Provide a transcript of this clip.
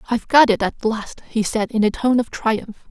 "I've got it at last," he said in a tone of triumph.